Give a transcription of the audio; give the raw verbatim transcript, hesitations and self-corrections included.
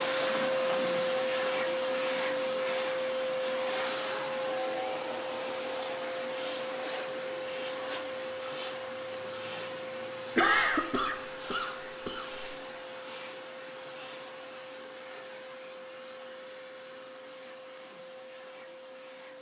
(no speech)